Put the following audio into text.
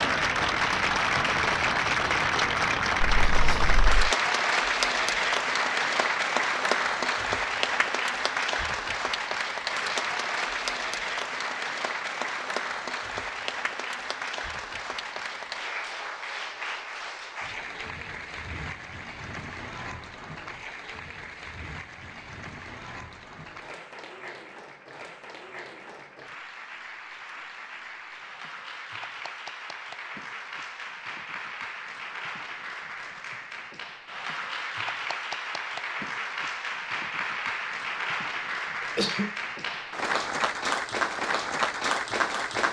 (no speech)